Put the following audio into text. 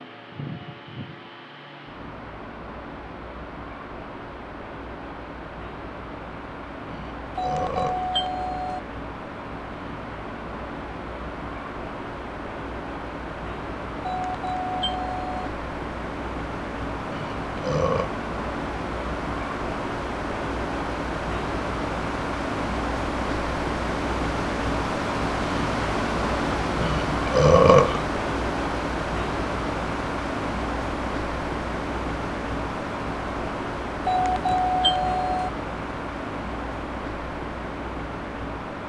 (no speech)